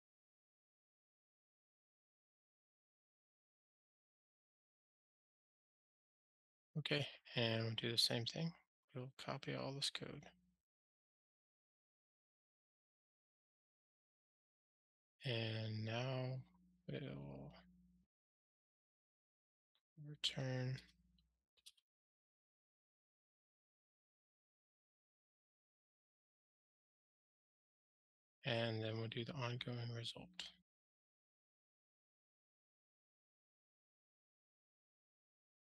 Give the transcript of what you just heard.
Okay, and we'll do the same thing. We'll copy all this code. And now we'll return and then we'll do the ongoing result.